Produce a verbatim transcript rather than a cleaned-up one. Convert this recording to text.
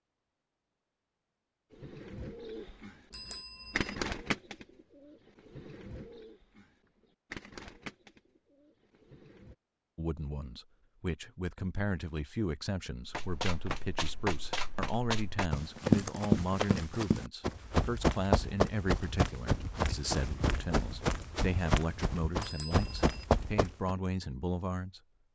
Wooden ones, which, with comparatively few exceptions, were built of pitchy spruce, are already towns with all modern improvements, first class in every particular, as is said of hotels. They have electric motors and lights, paved broadways and boulevards,